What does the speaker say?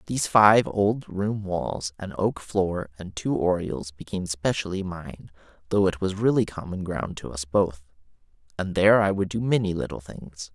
These 5 old room walls, an oak floor, and 2 oriels became specially mine, though it was really common ground to us both. And there I would do many little things.